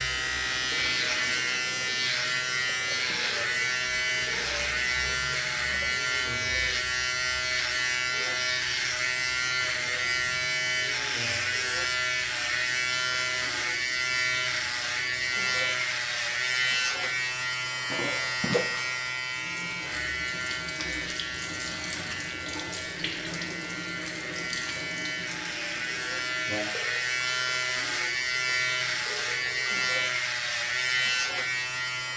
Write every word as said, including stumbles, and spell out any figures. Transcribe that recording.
Yeah.